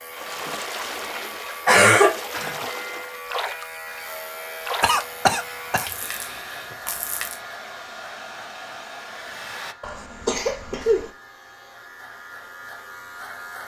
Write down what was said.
(no speech)